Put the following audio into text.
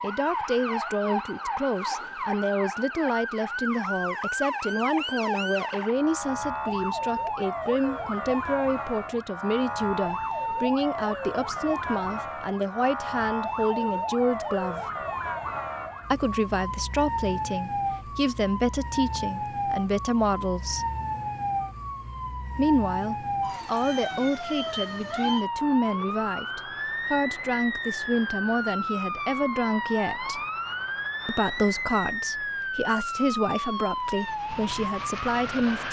A dark day was drawing to its close, and there was little light left in the hall, except in one corner where a rainy sunset gleam struck a grim, contemporary portrait of Mary Tudor, bringing out the obstinate mouth and the white hand holding a jeweled glove. I could revive the straw plating, give them better teaching and better models. Meanwhile, all the old hatred between the two men revived. Herd drank this winter more than he had ever drunk yet. "About those cards," he asked his wife abruptly when she had supplied him with